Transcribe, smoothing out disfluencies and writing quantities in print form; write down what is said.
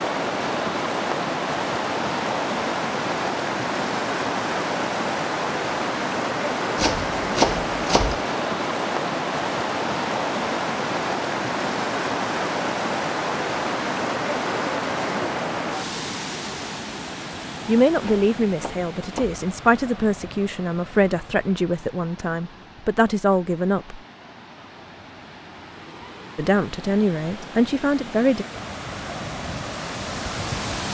You may not believe me, Miss Hale, but it is, in spite of the persecution I'm afraid I threatened you with at one time. But that is all given up. The damned, at any rate, and she found it very difficult.